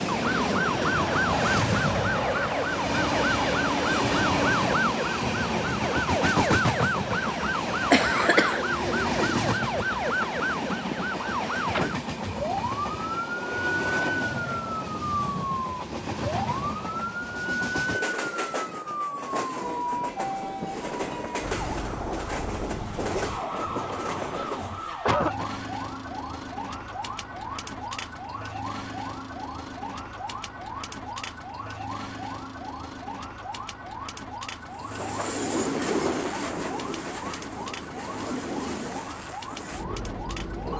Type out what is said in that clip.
(no speech)